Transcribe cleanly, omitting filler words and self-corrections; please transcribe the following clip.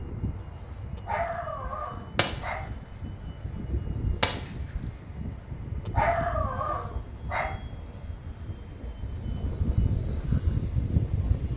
(no speech)